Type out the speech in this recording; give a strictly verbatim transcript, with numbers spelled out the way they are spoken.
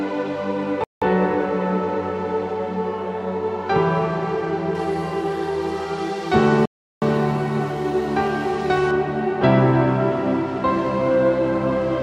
(no speech)